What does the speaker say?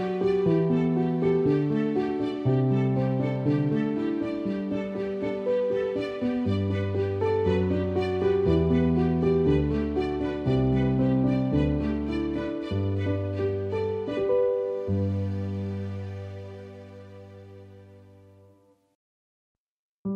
(no speech)